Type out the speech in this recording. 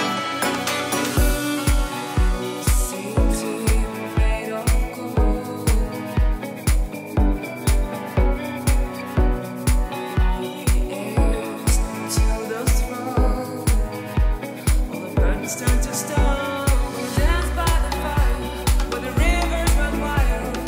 (no speech)